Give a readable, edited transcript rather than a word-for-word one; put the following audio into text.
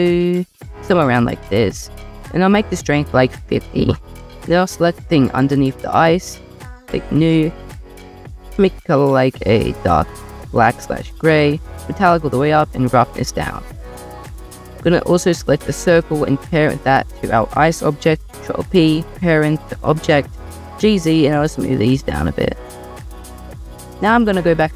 somewhere around like this. And I'll make the strength like 50. Then I'll select the thing underneath the ice, click new, make the color like a dark black/gray, metallic all the way up, and roughness down. I'm going to also select the circle and parent that to our ice object, Ctrl P, parent the object, GZ, and I'll smooth these down a bit. Now I'm going to go back